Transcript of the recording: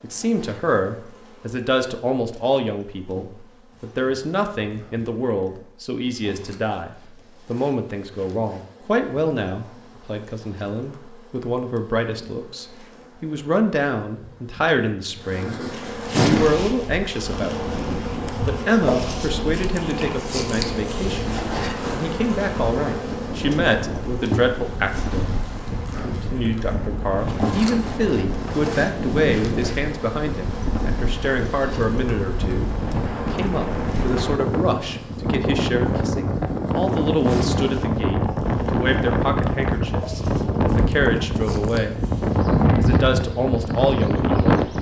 It seemed to her, as it does to almost all young people, that there is nothing in the world so easy as to die, the moment things go wrong. "Quite well now," replied Cousin Helen, with one of her brightest looks. "He was run down and tired in the spring, and we were a little anxious about him. But Emma persuaded him to take a fortnight's vacation, and he came back all right." "She met with a dreadful accident," continued Dr. Carr. "Even Philly, who had backed away with his hands behind him, after staring hard for a minute or two, came up with a sort of rush to get his share of kissing. All the little ones stood at the gate to wave their pocket handkerchiefs as the carriage drove away. As it does to almost all young people,